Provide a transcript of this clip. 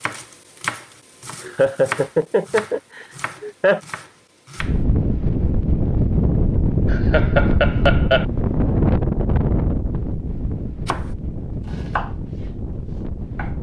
(no speech)